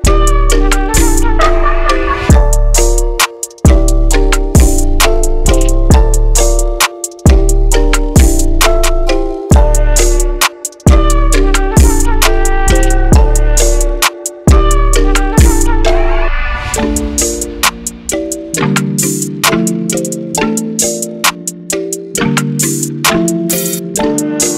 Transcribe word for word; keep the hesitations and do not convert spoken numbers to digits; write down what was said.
(no speech)